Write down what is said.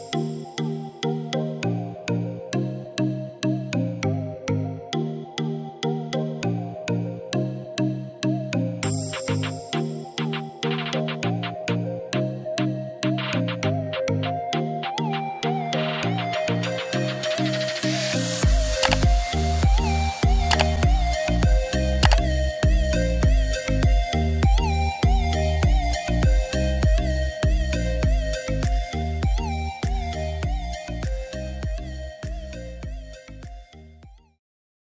(no speech)